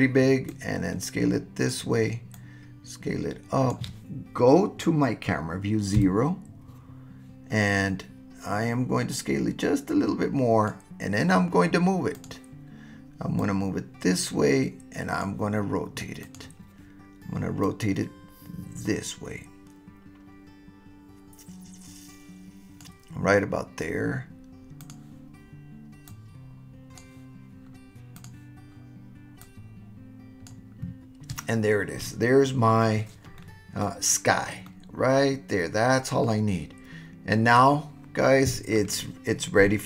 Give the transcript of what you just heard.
pretty big, and then scale it this way, scale it up, go to my camera view 0, and I am going to scale it just a little bit more, and then I'm going to move it. I'm going to move it this way, and I'm going to rotate it. I'm going to rotate it this way. Right about there. And there it is. There's my sky right there. That's all I need. And now, guys, it's ready